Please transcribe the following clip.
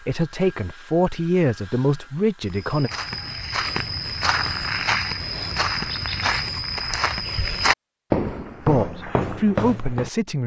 It had taken 40 years of the most rigid economy. But through opening a sitting room